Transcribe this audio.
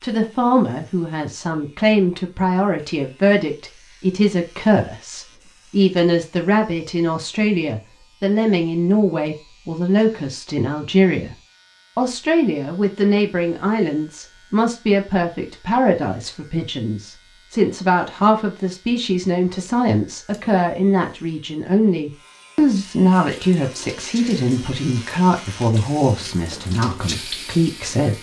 To the farmer who has some claim to priority of verdict, it is a curse, even as the rabbit in Australia, the lemming in Norway, or the locust in Algeria. Australia, with the neighbouring islands, must be a perfect paradise for pigeons, since about half of the species known to science occur in that region only. Now that you have succeeded in putting the cart before the horse, Mr. Malcolm, Cleek said